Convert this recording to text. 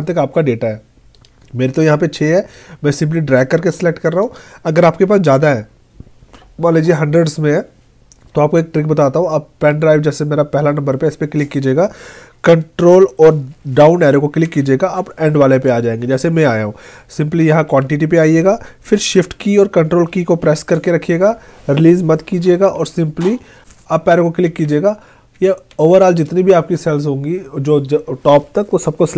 तक आपका डेटा है। मेरे तो यहाँ पे 6 है, मैं सिंपली ड्रैग करके सिलेक्ट कर रहा हूँ। अगर आपके पास ज़्यादा है, मान लीजिए 100s में है, तो आपको एक ट्रिक बताता हूँ। आप पेन ड्राइव जैसे मेरा पहला नंबर पे, इस पर क्लिक कीजिएगा, कंट्रोल और डाउन एरो को क्लिक कीजिएगा, आप एंड वाले पे आ जाएंगे। जैसे मैं आया हूँ, सिंपली यहाँ क्वांटिटी पे आइएगा, फिर शिफ्ट की और कंट्रोल की को प्रेस करके रखिएगा, रिलीज़ मत कीजिएगा और सिंपली अप एरो को क्लिक कीजिएगा। ये ओवरऑल जितनी भी आपकी सेल्स होंगी जो टॉप तक, वो सबको